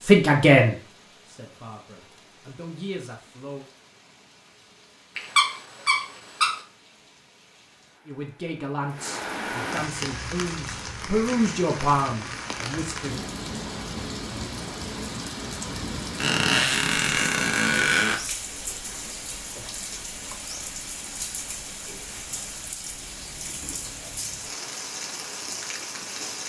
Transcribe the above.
Think again, said Barbara, and though years have flowed, you with gay gallants and dancing queens perused your palm and whispered,